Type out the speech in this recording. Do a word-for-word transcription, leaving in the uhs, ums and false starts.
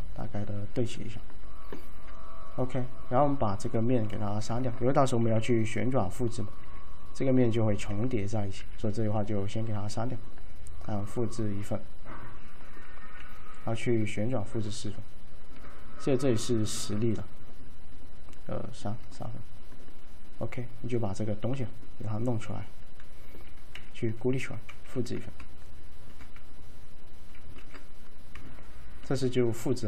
大概的对齐一下。OK， 然后我们把这个面给它删掉，因为到时候我们要去旋转复制嘛，这个面就会重叠在一起，所以这句话就先给它删掉。按复制一份，然后去旋转复制四份，这这里是实例了，呃，三三份。OK， 你就把这个东西给它弄出来，去孤立出来，复制一份。这是就复制。